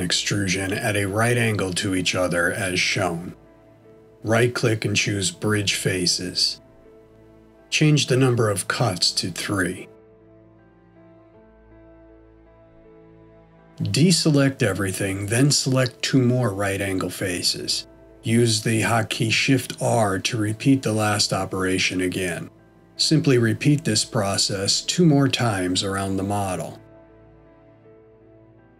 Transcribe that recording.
extrusion at a right angle to each other as shown. Right-click and choose Bridge Faces. Change the number of cuts to 3. Deselect everything, then select 2 more right-angle faces. Use the hotkey Shift-R to repeat the last operation again. Simply repeat this process 2 more times around the model.